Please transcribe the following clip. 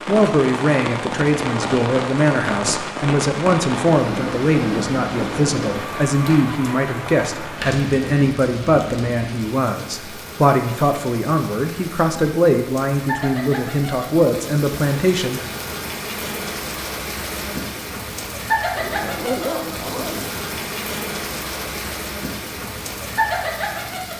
Walbury rang at the tradesman's door of the manor house, and was at once informed that the lady was not yet visible, as indeed he might have guessed had he been anybody but the man he was. Plodding thoughtfully onward, he crossed a glade lying between Little Hintock Woods and the plantation,